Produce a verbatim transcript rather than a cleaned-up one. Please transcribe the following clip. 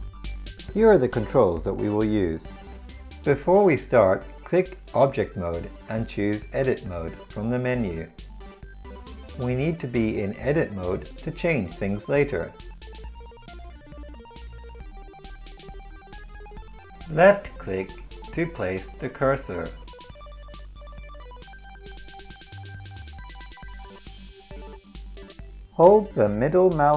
Here are the controls that we will use. Before we start, click Object Mode and choose Edit Mode from the menu. We need to be in Edit Mode to change things later. Left-click to place the cursor. Hold the middle mouse